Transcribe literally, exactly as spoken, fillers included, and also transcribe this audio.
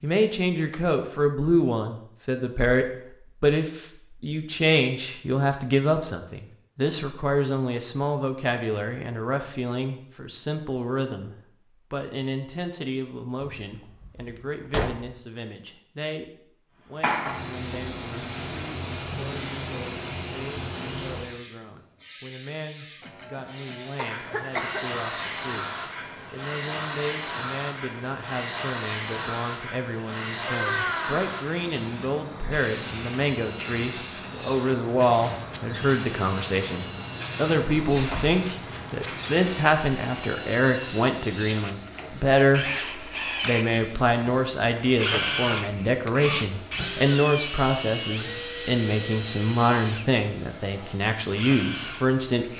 "You may change your coat for a blue one," said the parrot, "but if you change you'll have to give up something." This requires only a small vocabulary and a rough feeling for simple rhythm, but an intensity of emotion and a great vividness of image. They went when they were four years old, stayed until they were grown. When a man got new land, he had to clear off the tree. In those old days, a man did not have a surname that belonged to everyone in his family. Bright green and gold parrots in the mango tree over the wall had heard the conversation. Other people think that this happened after Eric went to Greenland. Better, they may apply Norse ideas of form and decoration, and Norse processes in making some modern thing that they can actually use. For instance,